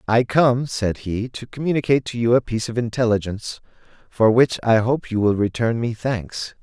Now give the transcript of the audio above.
"I come," said he, "to communicate to you a piece of intelligence, for which I hope you will return me thanks."